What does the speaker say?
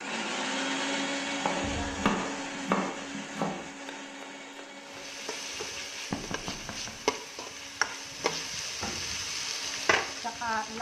(no speech)